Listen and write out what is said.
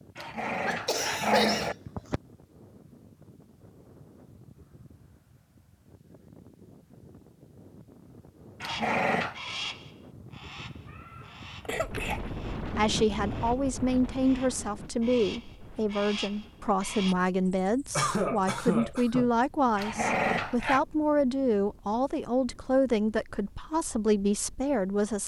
As she had always maintained herself to be, a virgin. Crossing wagon beds, why couldn't we do likewise? Without more ado, all the old clothing that could possibly be spared was